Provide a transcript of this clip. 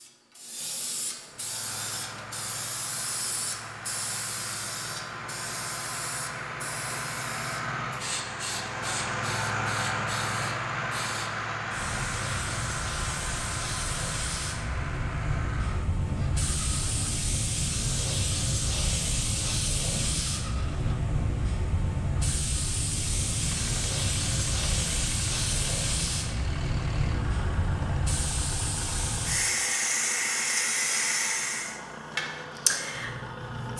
(no speech)